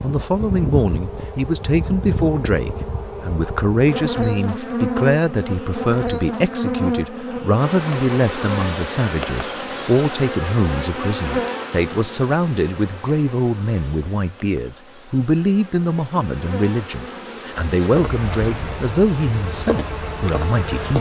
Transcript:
On the following morning he was taken before Drake, and with courageous mien declared that he preferred to be executed rather than be left among the savages, or taken home as a prisoner. Drake was surrounded with grave old men with white beards, who believed in the Mohammedan religion, and they welcomed Drake as though he himself were a mighty king.